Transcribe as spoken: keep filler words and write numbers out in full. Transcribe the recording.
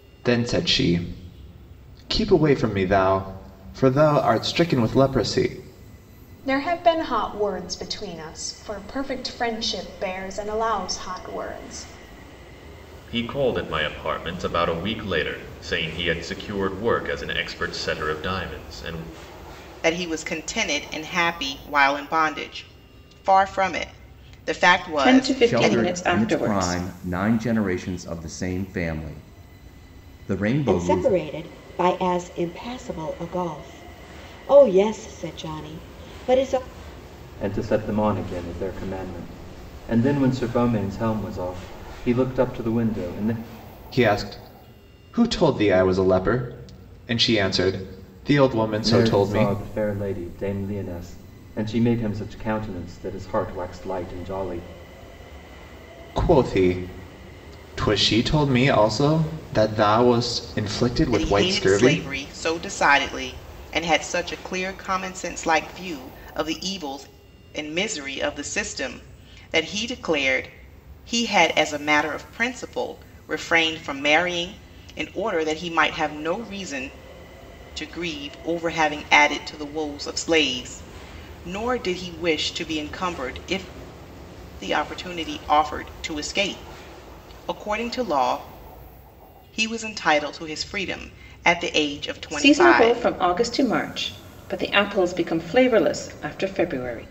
Then said she, "Keep away from me, thou, for thou art stricken with leprosy." There have been hot words between us, for perfect friendship bears and allows hot words. He called at my apartment about a week later, saying he had secured work as an expert setter of diamonds, and that he was contented and happy while in bondage. Far from it. The fact was, ten to fifteen minutes afterwards, crime, nine generations of the same family. The rainbow and separated by as impassable a gulf. "Oh yes," said Johnny, "but it's a..." And to set them on again is their commandment. And then when Sir Beaumains' helm was off, he looked up to the window, and then he asked, "Who told thee I was a leper?" And she answered, "The old woman so told me." There he saw the fair lady, Dame Lyonesse, and she made him such countenance that his heart waxed light and jolly. Quoth he, "'Twas she told me also that thou wast inflicted with white scurvy?" He hated slavery so decidedly, and had such a clear common sense-like view of the evils and misery of the system, that he declared he had as a matter of principle refrained from marrying in order that he might have no reason to grieve over having added to the woes of slaves, nor did he wish to be encumbered if the opportunity offered to escape. According to law, he was entitled to his freedom at the age of twenty-five. Seasonable from August to March, but the apples become flavorless after February.